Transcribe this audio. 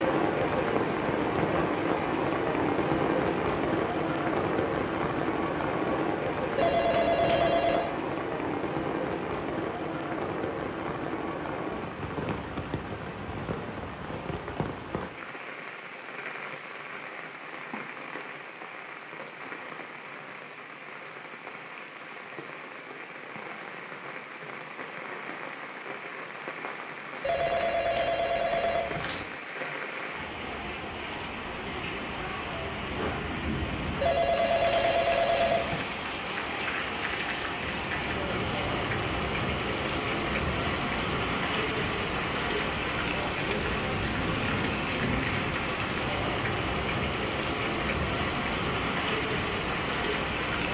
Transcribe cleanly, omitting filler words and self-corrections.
(no speech)